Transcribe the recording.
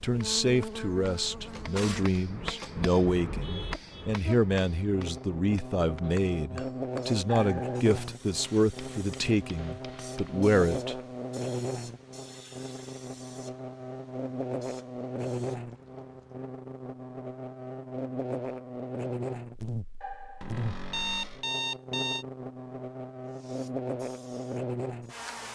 Turn safe to rest, no dreams, no waking. And here, man, here's the wreath I've made. 'Tis not a gift that's worth for the taking, but wear it.